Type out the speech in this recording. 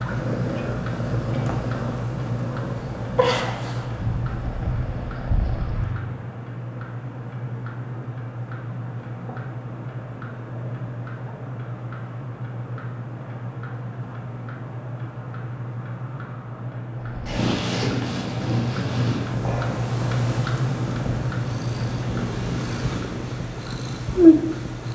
(no speech)